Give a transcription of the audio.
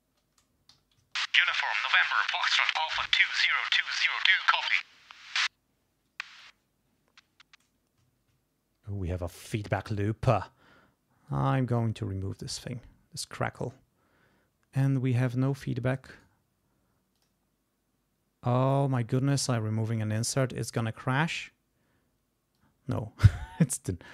Uniform November, Foxtrot Alpha 20202, copy. Oh, we have a feedback loop. I'm going to remove this thing, this crackle. And we have no feedback. Oh my goodness, I'm removing an insert. It's gonna crash. No,